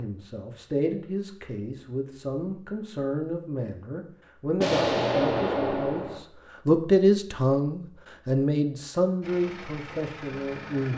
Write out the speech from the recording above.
himself, stated his case with some concern of manner, when the doctor felt his pulse, looked at his tongue, and made sundry professional inquiries.